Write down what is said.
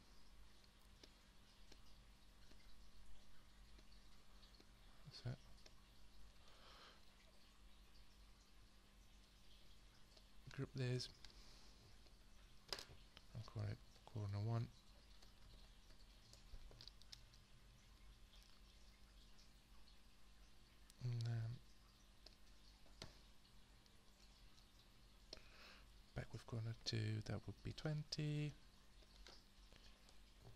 That's it. Group these. I'll call it corner 1. And then back with corner 2, that would be 20.